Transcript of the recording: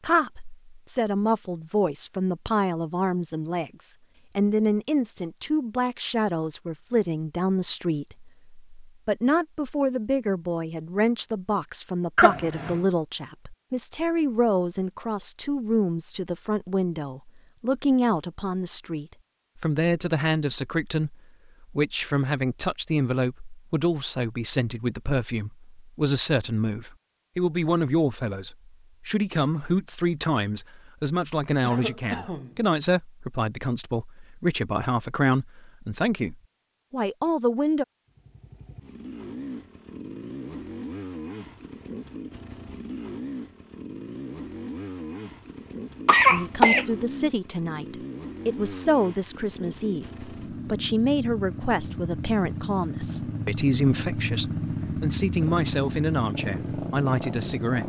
"Cop!" said a muffled voice from the pile of arms and legs, and in an instant 2 black shadows were flitting down the street. But not before the bigger boy had wrenched the box from the pocket of the little chap. Miss Terry rose and crossed 2 rooms to the front window, looking out upon the street. From there to the hand of Sir Crichton, which, from having touched the envelope, would also be scented with the perfume, was a certain move. "He will be one of your fellows. Should he come, hoot 3 times, as much like an owl as you can." "Good night, sir," replied the constable, richer by ½ a crown, "and thank you." "Why, all the window—" He comes through the city tonight. It was so this Christmas Eve, but she made her request with apparent calmness. It is infectious, and seating myself in an armchair, I lighted a cigarette.